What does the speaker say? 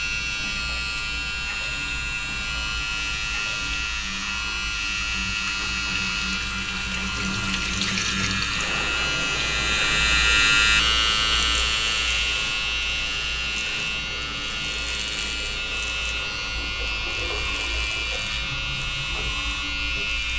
(no speech)